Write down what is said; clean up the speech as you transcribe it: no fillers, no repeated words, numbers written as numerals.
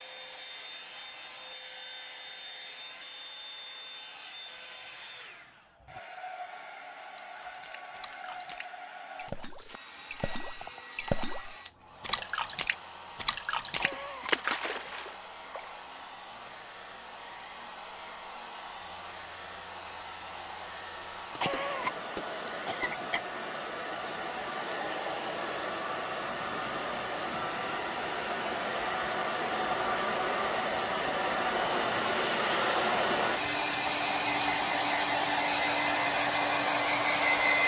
(no speech)